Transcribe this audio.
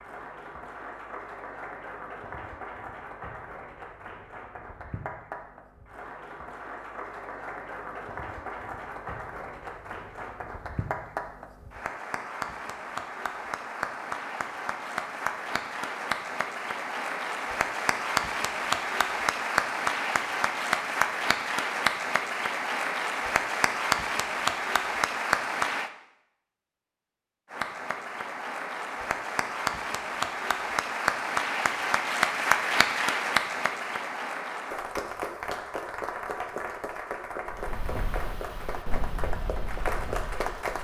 (no speech)